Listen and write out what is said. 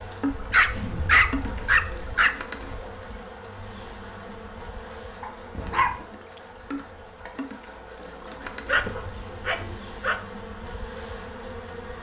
(no speech)